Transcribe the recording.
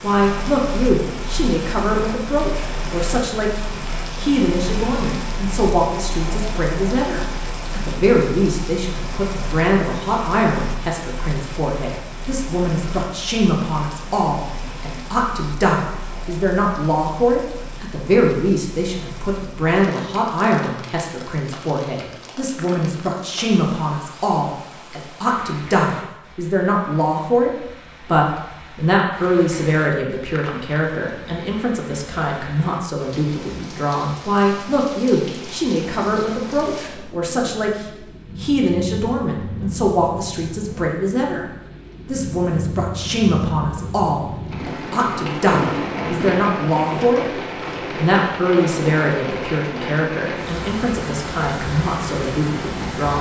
Why, look, Ruth, she may cover it with a brooch, or such like heathenish adornment, and so walk the streets as brave as ever. At the very least, they should have put the brand of a hot iron on Hester Prynne's forehead. This woman has brought shame upon us all, and ought to die. Is there not law for it? At the very least, they should have put the brand of a hot iron on Hester Prynne's forehead. This woman has brought shame upon us all, and ought to die. Is there not law for it? But in that early severity of the Puritan character, an inference of this kind could not so indubitably be drawn. Why, look, you, she may cover it with a brooch, or such like heathenish adornment, and so walk the streets as brave as ever. This woman has brought shame upon us all, and ought to die. Is there not law for it? In that early severity of the Puritan character, an inference of this kind could not so indubitably be drawn.